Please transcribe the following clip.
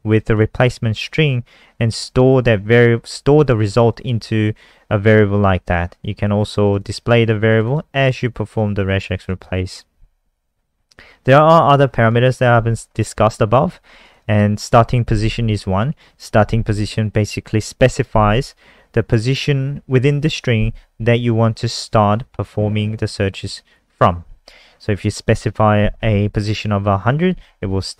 with the replacement string and store the result into a variable like that. You can also display the variable as you perform the regex replace. There are other parameters that I haven't discussed above, and starting position is one. Starting position basically specifies the position within the string that you want to start performing the searches from. So if you specify a position of 100, it will